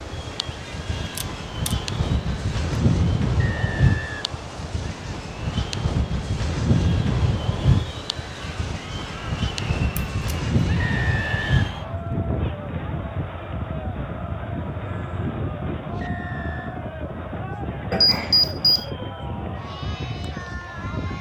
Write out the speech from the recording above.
(no speech)